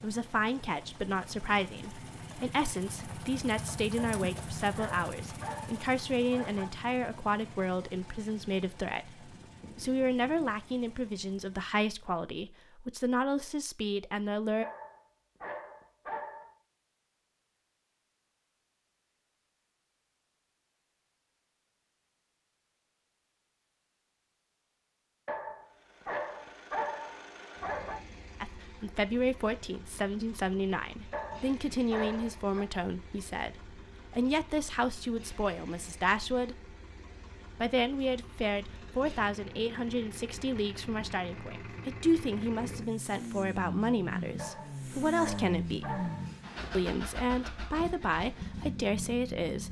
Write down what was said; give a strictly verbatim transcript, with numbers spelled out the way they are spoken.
It was a fine catch, but not surprising. In essence, these nets stayed in our wake for several hours, incarcerating an entire aquatic world in prisons made of thread. So we were never lacking in provisions of the highest quality, which the Nautilus's speed and the allure on February fourteenth, seventeen seventy-nine. Then continuing his former tone, he said, "And yet this house you would spoil, Missus Dashwood." By then we had fared four thousand eight hundred sixty leagues from our starting point. I do think he must have been sent for about money matters. But what else can it be? Williams, and, by the by, I dare say it is,